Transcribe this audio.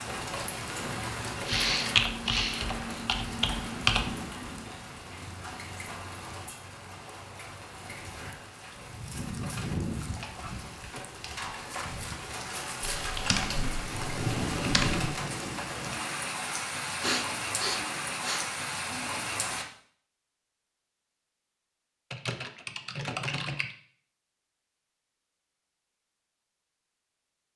(no speech)